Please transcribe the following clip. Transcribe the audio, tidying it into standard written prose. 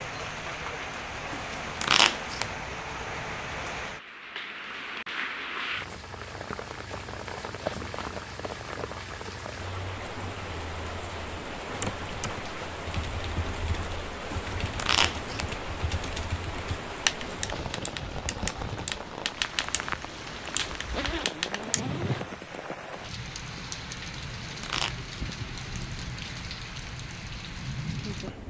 Okay.